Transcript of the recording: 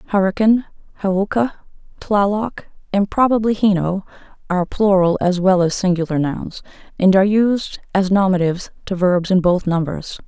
Hurricane, Hauka, Tlaloc, and probably Hino are plural as well as singular nouns, and are used as nominatives to verbs in both numbers.